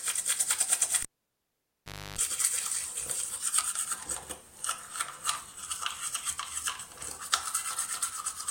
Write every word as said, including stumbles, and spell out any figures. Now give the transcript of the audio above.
(no speech)